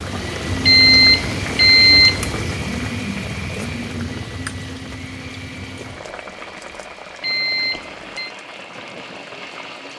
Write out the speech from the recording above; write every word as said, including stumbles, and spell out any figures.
(no speech)